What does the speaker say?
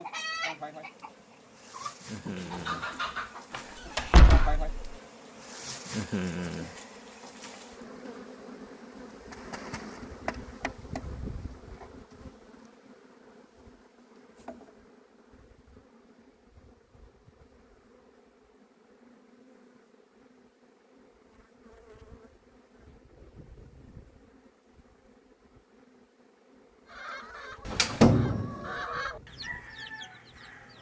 (no speech)